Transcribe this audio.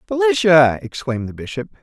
"Felicia!" exclaimed the bishop.